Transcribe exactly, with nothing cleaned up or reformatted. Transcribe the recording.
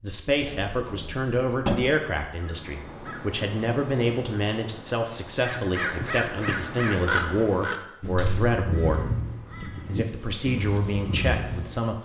The space effort was turned over to the aircraft industry, which had never been able to manage itself successfully except under the stimulus of war or a threat of war, as if the procedure were being checked with some